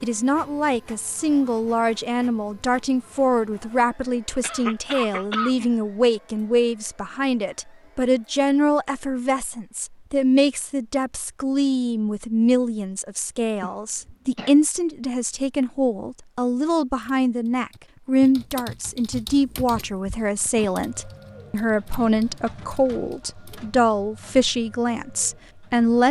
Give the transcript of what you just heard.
It is not like a single large animal darting forward with rapidly twisting tail and leaving a wake and waves behind it, but a general effervescence that makes the depths gleam with millions of scales. The instant it has taken hold, a little behind the neck, Grim darts into deep water with her assailant, her opponent a cold, dull, fishy glance, and